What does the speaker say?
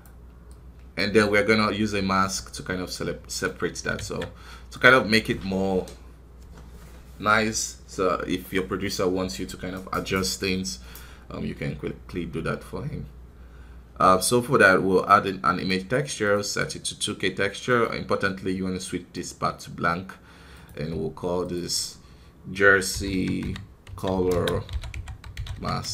and then we're gonna use a mask to kind of separate that, so to kind of make it more nice. So if your producer wants you to kind of adjust things, you can quickly do that for him. So for that, we'll add in an image texture, set it to 2K texture. Importantly, you want to switch this back to blank, and we'll call this jersey color mask.